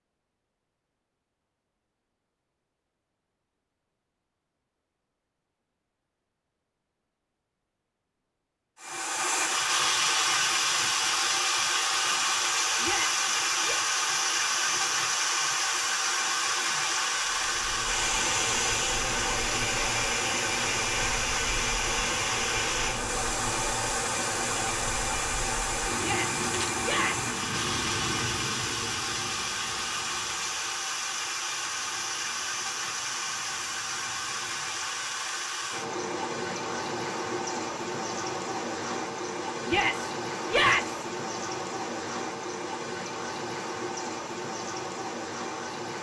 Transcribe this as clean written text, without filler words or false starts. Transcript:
(no speech)